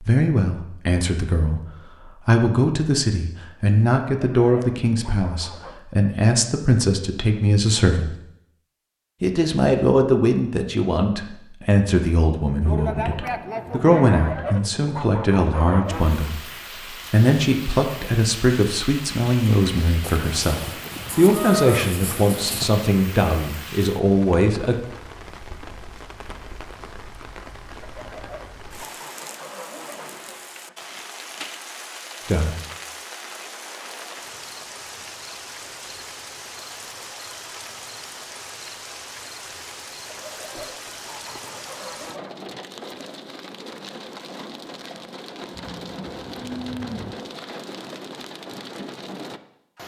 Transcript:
"Very well," answered the girl. "I will go to the city and knock at the door of the king's palace and ask the princess to take me as a servant." "It is my Lord the Wind that you want," answered the old woman who owned it. The girl went out and soon collected a large bundle, and then she plucked at a sprig of sweet-smelling rosemary for herself. The organization that wants something done is always a done.